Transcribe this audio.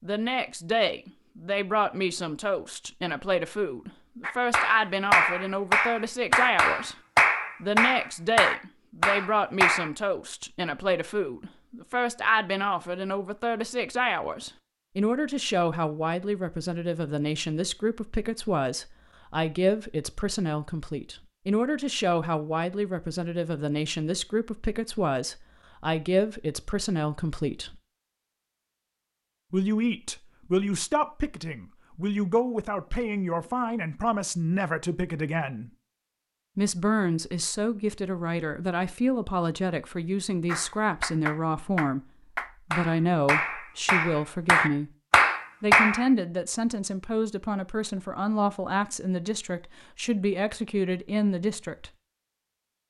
The next day, they brought me some toast and a plate of food. The first I'd been offered in over 36 hours. The next day, they brought me some toast and a plate of food. The first I'd been offered in over 36 hours. In order to show how widely representative of the nation this group of pickets was, I give its personnel complete. In order to show how widely representative of the nation this group of pickets was, I give its personnel complete. Will you eat? Will you stop picketing? Will you go without paying your fine and promise never to picket again? Miss Burns is so gifted a writer that I feel apologetic for using these scraps in their raw form, but I know she will forgive me. They contended that sentence imposed upon a person for unlawful acts in the district should be executed in the district.